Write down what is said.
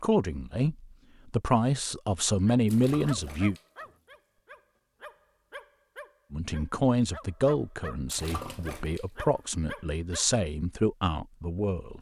Accordingly, the price of so many millions of in coins of the gold currency would be approximately the same throughout the world.